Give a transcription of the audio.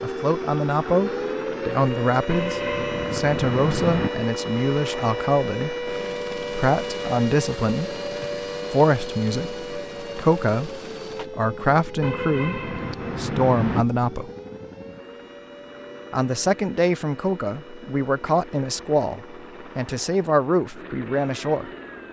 Afloat on the Napo, down the rapids, Santa Rosa and its mulish alcalde, Pratt on discipline, forest music, Coca, our craft and crew, storm on the Napo. On the second day from Coca, we were caught in a squall, and to save our roof, we ran ashore.